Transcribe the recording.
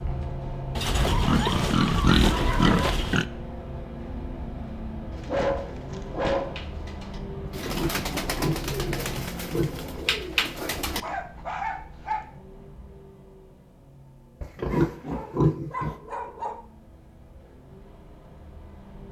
(no speech)